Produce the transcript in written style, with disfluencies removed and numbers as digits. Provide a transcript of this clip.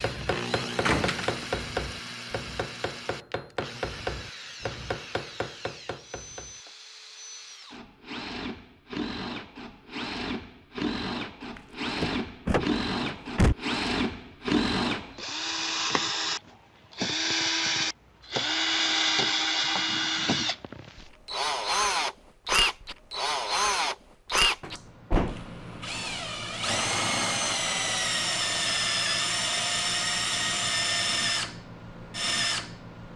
(no speech)